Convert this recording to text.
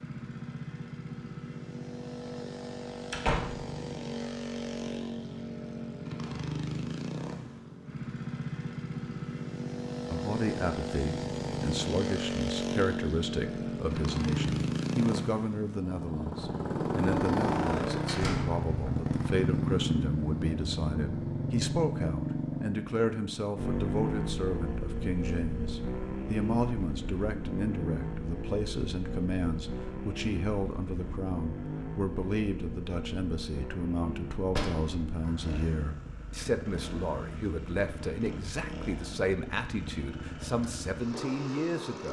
Haughty apathy and sluggishness characteristic of his nation. He was governor of the Netherlands, and in the Netherlands it seemed probable that the fate of Christendom would be decided. He spoke out and declared himself a devoted servant of King James. The emoluments, direct and indirect, of the places and commands which he held under the crown were believed at the Dutch embassy to amount to £12,000 a year. Said Miss Laurie, who had left her in exactly the same attitude some 17 years ago.